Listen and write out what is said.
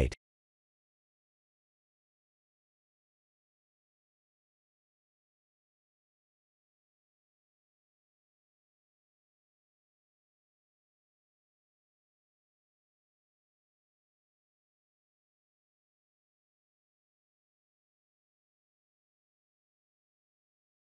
(no speech)